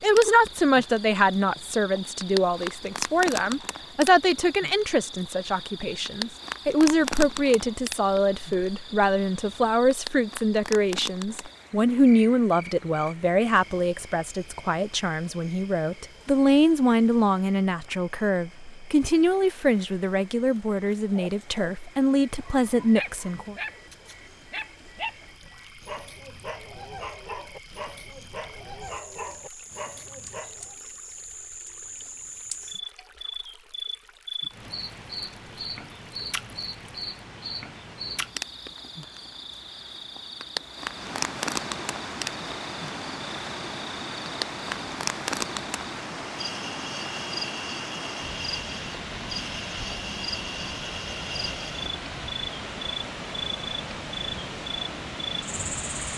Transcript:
It was not so much that they had not servants to do all these things for them, as that they took an interest in such occupations. It was appropriated to solid food, rather than to flowers, fruits, and decorations. One who knew and loved it well very happily expressed its quiet charms when he wrote, "The lanes wind along in a natural curve, continually fringed with irregular borders of native turf, and lead to pleasant nooks and corners."